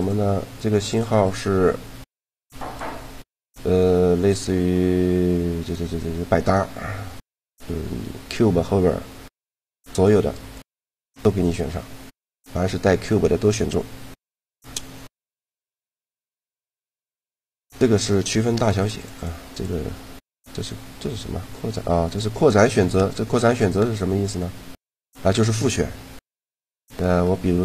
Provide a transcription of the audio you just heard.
我们呢，这个信号是类似于这百搭，Cube 后边所有的都给你选上，凡是带 Cube 的都选中。这个是区分大小写啊，这是什么扩展啊？这是扩展选择。这扩展选择是什么意思呢？啊，就是复选。我比如